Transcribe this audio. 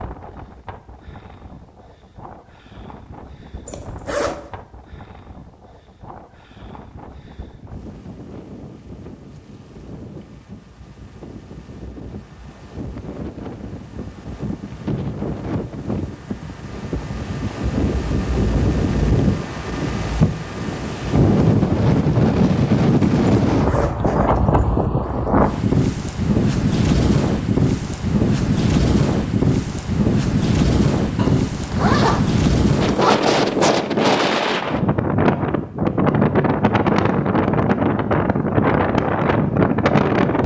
(no speech)